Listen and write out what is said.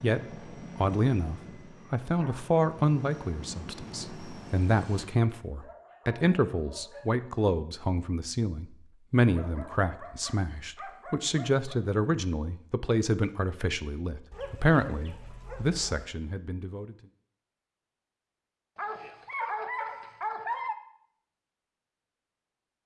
Yet, oddly enough, I found a far unlikelier substance, and that was camphor. At intervals, white globes hung from the ceiling, many of them cracked and smashed, which suggested that originally the place had been artificially lit. Apparently, this section had been devoted to...